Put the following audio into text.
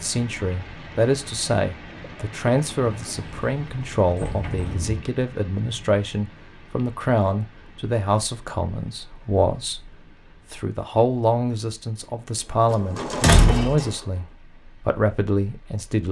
century, that is to say, the transfer of the supreme control of the executive administration from the Crown to the House of Commons was, through the whole long existence of this Parliament, proceeding noiselessly, but rapidly and steadily.